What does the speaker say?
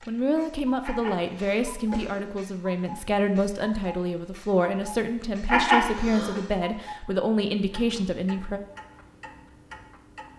When Marilla came up for the light, various skimpy articles of raiment scattered most untidily over the floor, and a certain tempestuous appearance of the bed, with only indications of any